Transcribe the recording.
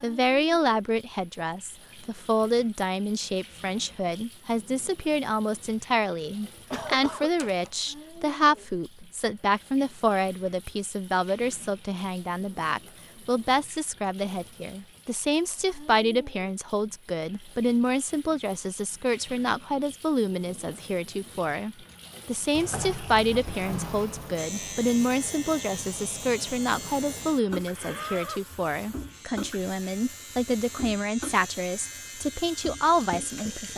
The very elaborate headdress, the folded diamond-shaped French hood, has disappeared almost entirely. And for the rich, the half hoop, set back from the forehead with a piece of velvet or silk to hang down the back, will best describe the headgear. The same stiff-bodied appearance holds good, but in more simple dresses the skirts were not quite as voluminous as heretofore. The same stiff-bodied appearance holds good, but in more simple dresses the skirts were not quite as voluminous as heretofore. Country women, like the declaimer and satirist, to paint you all vice and imperfection.